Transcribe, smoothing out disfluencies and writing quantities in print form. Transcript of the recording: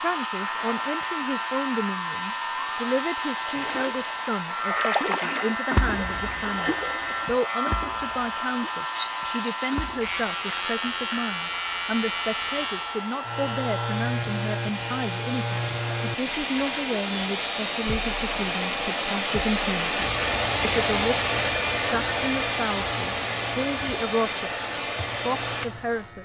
Francis, on entering his own dominions, delivered his 2 eldest sons as hostages into the hands of the Spaniards. Though unassisted by counsel, she defended herself with presence of mind, and the spectators could not forbear pronouncing her entirely innocent. But this was not a reign in which such illegal proceedings could pass with impunity. Because of Richard, Saxon of Salisbury, Wolsey of Rochester, Fox of Hereford,